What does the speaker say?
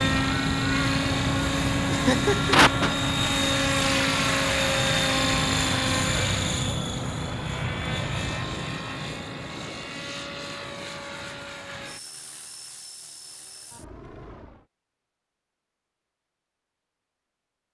(no speech)